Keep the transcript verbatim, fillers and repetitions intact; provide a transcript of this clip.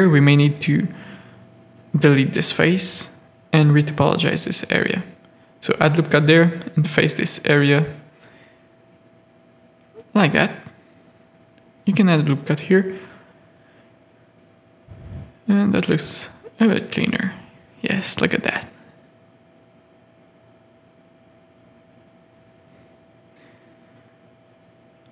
We may need to delete this face and retopologize this area. So add loop cut there and face this area like that. You can add a loop cut here. And that looks a bit cleaner. Yes, look at that.